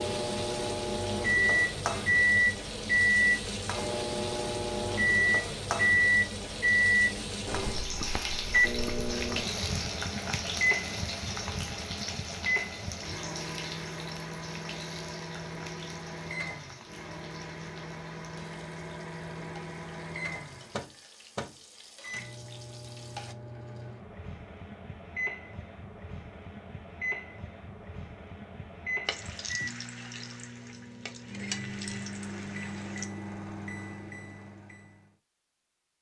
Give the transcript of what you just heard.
(no speech)